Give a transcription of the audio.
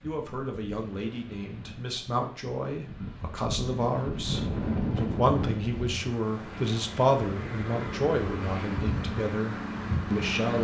You have heard of a young lady named Miss Mountjoy, a cousin of ours. Of one thing he was sure, that his father and Mountjoy were not in league together. Michelle